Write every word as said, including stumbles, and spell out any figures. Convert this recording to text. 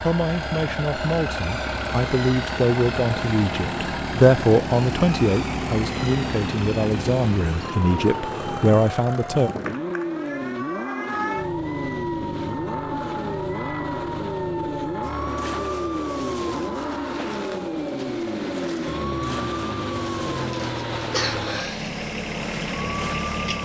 From my information off Moulton, I believed they were gone to Egypt. Therefore, on the twenty-eighth, I was communicating with Alexandria in Egypt, where I found the Turks.